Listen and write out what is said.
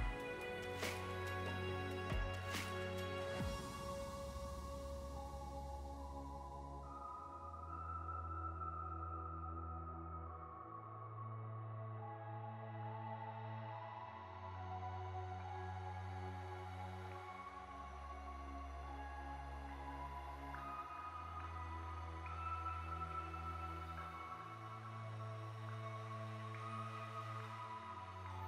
(no speech)